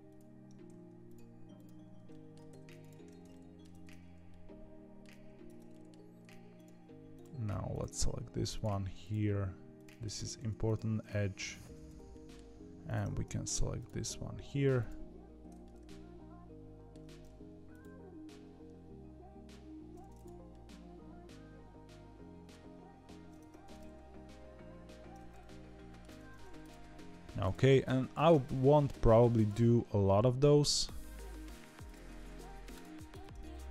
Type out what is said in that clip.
Now let's select this one here. This is important edge, and we can select this one here. Okay, and I won't probably do a lot of those.